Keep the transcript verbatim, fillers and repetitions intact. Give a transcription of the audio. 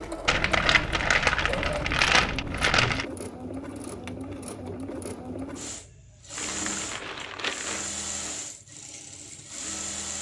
(no speech)